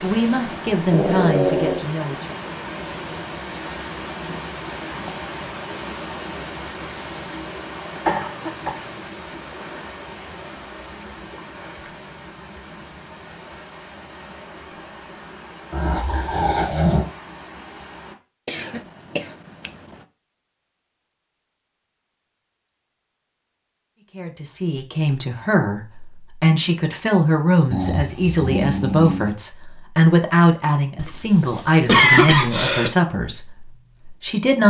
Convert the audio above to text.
We must give them time to get to know each other. She cared to see came to her, and she could fill her rooms as easily as the Beauforts, and without adding a single item to the menu of her suppers. She did not